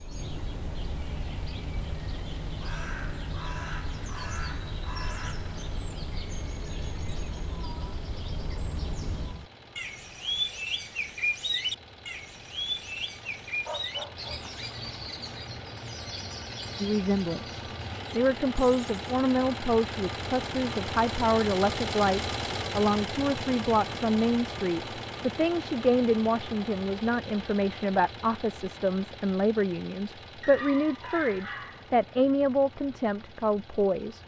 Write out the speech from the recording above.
Resemblance. They were composed of ornamental posts with clusters of high-powered electric lights along 2 or 3 blocks from Main Street. The thing she gained in Washington was not information about office systems and labor unions, but renewed courage, that amiable contempt called poise.